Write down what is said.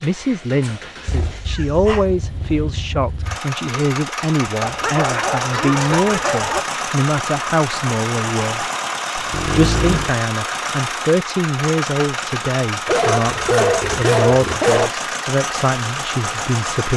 Mrs. Lind says she always feels shocked when she hears of anyone ever having been naughty, no matter how small they were. Just think, Diana, I'm 13 years old today, remarked her in an awed voice of excitement she had been sipping